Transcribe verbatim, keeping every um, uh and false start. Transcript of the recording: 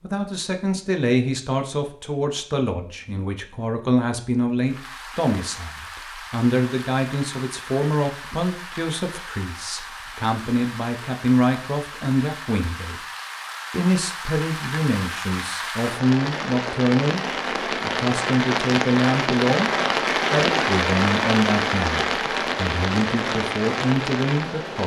Without a second's delay, he starts off towards the lodge in which Coracle has been of late domiciled, under the guidance of its former occupant, Joseph Trees, accompanied by Captain Rycroft and Jack Wingate. In his peregrinations, often nocturnal, accustomed to take a lamp along, had it with him on that night, and he lit it before entering the